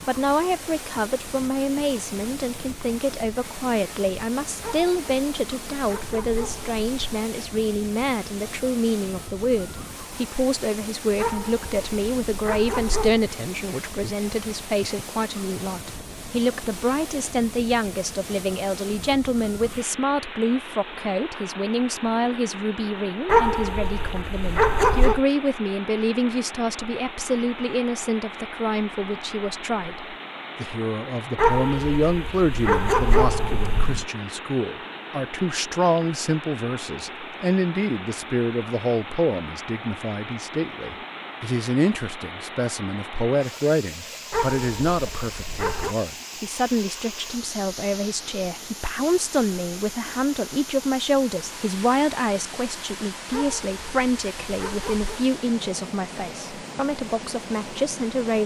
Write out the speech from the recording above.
But now I have recovered from my amazement and can think it over quietly. I must still venture to doubt whether this strange man is really mad in the true meaning of the word. He paused over his work and looked at me with a grave and stern attention which presented his face in quite a new light. He looked the brightest and the youngest of living elderly gentlemen, with his smart blue frock coat, his winning smile, his ruby ring, and his ready compliment. You agree with me in believing Eustace to be absolutely innocent of the crime for which he was tried? The hero of the poem is a young clergyman of the Muscovite Christian school. Are two strong, simple verses, and indeed the spirit of the whole poem is dignified and stately. It is an interesting specimen of poetic writing, but it is not a perfect work of art. He suddenly stretched himself over his chair. He pounced on me with a hand on each of my shoulders. His wild eyes questioned me fiercely, frantically, within a few inches of my face. From it a box of matches and a razor